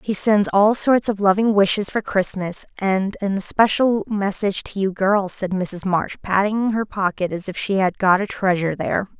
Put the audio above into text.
He sends all sorts of loving wishes for Christmas and a special message to you girls, said Mrs. March, patting her pocket as if she had got a treasure there.